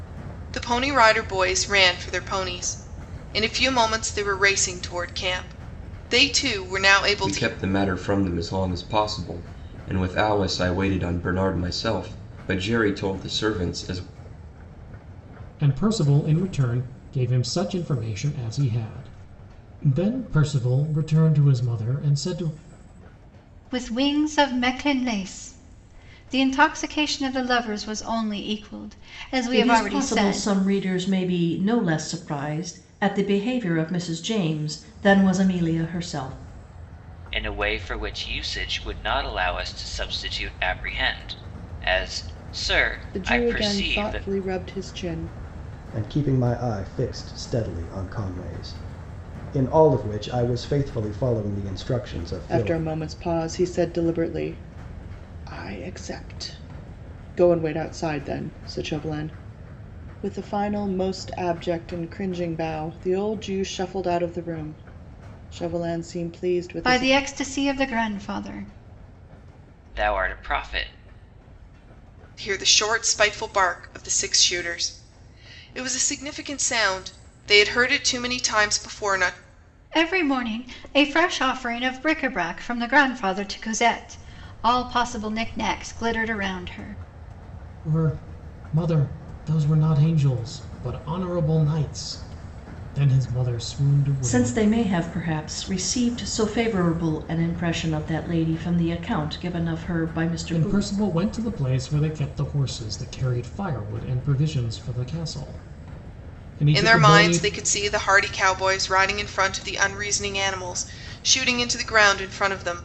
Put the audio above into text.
The Pony Rider Boys ran for their ponies. In a few moments they were racing toward camp. They, too, were now able to... We kept the matter from them as long as possible, and with Alice I waited on Bernard myself, but Jerry told the servants as... And Percival, in return, gave him such information as he had. Then Percival returned to his mother and said to her, With wings of Mechlin lace. The intoxication of the lovers was only equaled, as we have already said. It is possible some readers may be no less surprised at the behavior of Mrs. James than was Amelia herself. In a way for which usage would not allow us to substitute apprehend, as, Sir, the Jew I perceive again thoughtfully rubbed his chin, and keeping my eye fixed steadily on Conway's, in all of which I was faithfully following the instructions of Philip. After a moment's pause, he said deliberately, I accept. Go and wait outside, then, said Chauvelin. With a final, most abject and cringing bow, the old Jew shuffled out of the room. Chauvelin seemed pleased with... By the ecstasy of the grandfather. Thou art a prophet. Hear the short, spiteful bark of the 6-shooters. It was a significant sound. They had heard it too many times before not... Every morning, a fresh offering of bric-a-brac from the grandfather to Cosette. All possible knick-knacks glittered around her. Mother, those were not angels, but honorable knights. Then his mother swooned away. Since they may have, perhaps, received so favorable an impression of that lady from the account given of her by Mr. And Percival went to the place where they kept the horses that carried firewood and provisions for the castle. In their minds, they could see the hardy cowboys riding in front of the unreasoning animals, shooting into the ground in front of them,